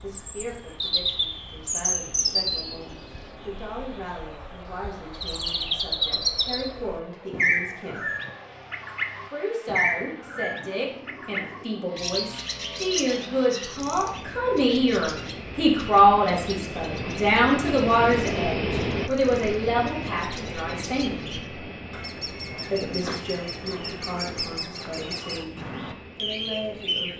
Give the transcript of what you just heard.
This fearful prediction was valid for several moments. The Jolly rallied, and wisely changing the subject, Harry formed the enemy's camp. "Crusoe," said Dick, in a feeble voice, "dear good pup, come here." He crawled, as he spoke, down to the water's edge, where there was a level patch of dry sand. "I bet Mrs. Jones will not be hard upon us," thought Aunt Sarah. And they laughed as Uncle